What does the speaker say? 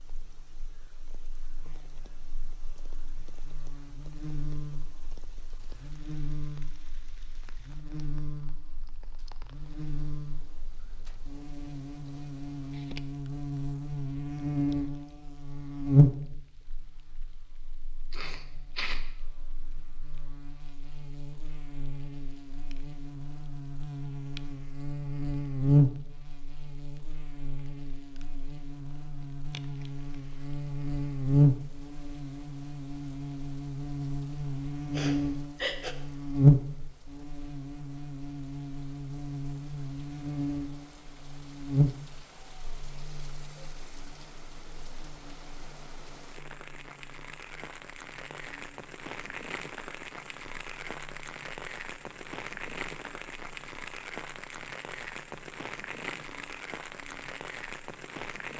(no speech)